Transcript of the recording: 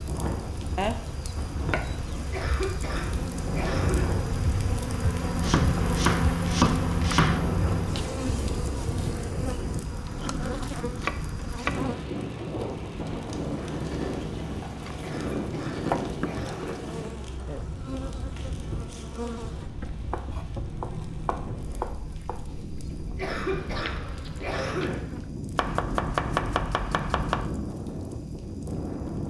(no speech)